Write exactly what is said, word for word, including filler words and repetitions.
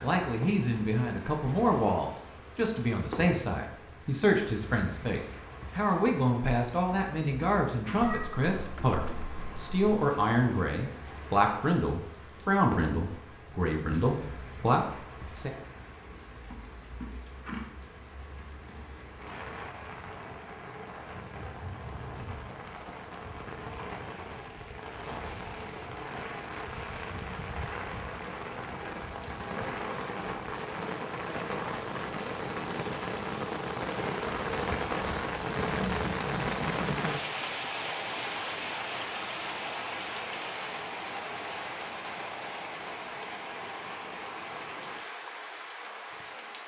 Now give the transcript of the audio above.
Likely he's in behind a couple more walls, just to be on the safe side. He searched his friend's face. How are we going past all that many guards and trumpets, Chris? Color: steel or iron gray, black brindle, brown brindle, gray brindle, black, sand.